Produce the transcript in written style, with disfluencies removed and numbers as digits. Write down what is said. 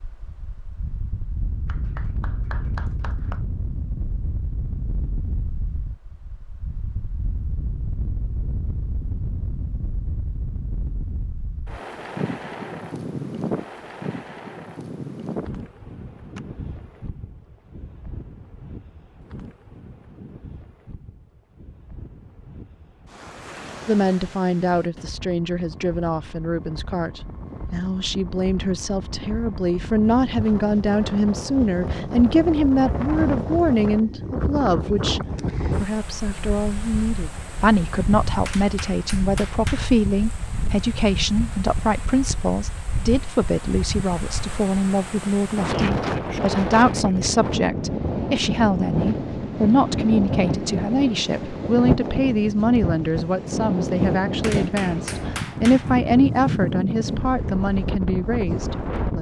The men to find out if the stranger has driven off in Reuben's cart. Now she blamed herself terribly for not having gone down to him sooner and given him that word of warning and of love, which perhaps after all he needed. Fanny could not help meditating whether proper feeling, education, and upright principles did forbid Lucy Roberts to fall in love with Lord Lufton, but her doubts on this subject, if she held any, were not communicated to her ladyship. Willing to pay these moneylenders what sums they have actually advanced, and if by any effort on his part the money can be raised,